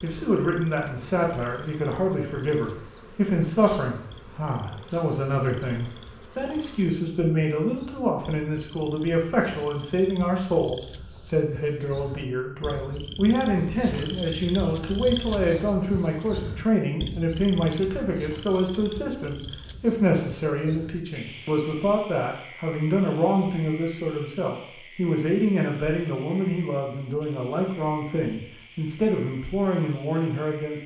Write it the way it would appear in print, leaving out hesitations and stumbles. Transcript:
If Sue had written that in satire, he could hardly forgive her. If in suffering, that was another thing. That excuse has been made a little too often in this school to be effectual in saving our souls, said the head girl of the year dryly. We had intended, as you know, to wait till I had gone through my course of training and obtained my certificate so as to assist him, if necessary, in the teaching. Was the thought that, having done a wrong thing of this sort himself, he was aiding and abetting the woman he loved in doing a like wrong thing, instead of imploring and warning her against